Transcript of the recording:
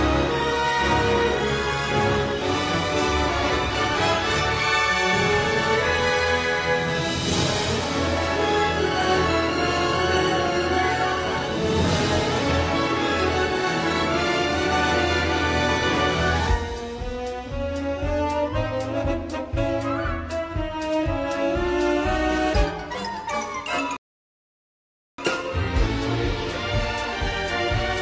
(no speech)